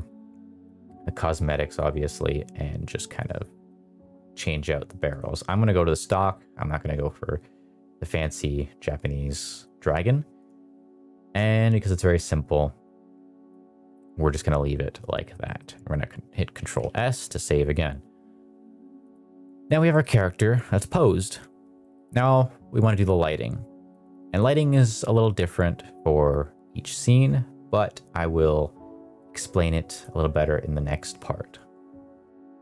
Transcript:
the cosmetics, obviously, and just kind of change out the barrels. I'm going to go to the stock. I'm not going to go for the fancy Japanese dragon. And because it's very simple, we're just going to leave it like that. We're going to hit Control S to save again. Now we have our character that's posed. Now we want to do the lighting. And lighting is a little different for each scene, but I will explain it a little better in the next part.